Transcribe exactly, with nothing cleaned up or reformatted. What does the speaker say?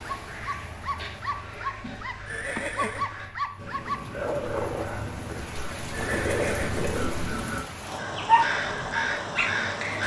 (no speech)